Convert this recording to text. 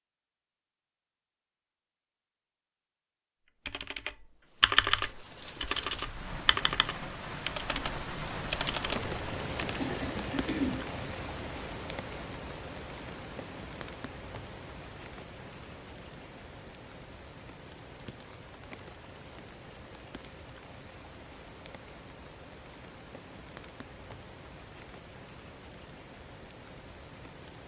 (no speech)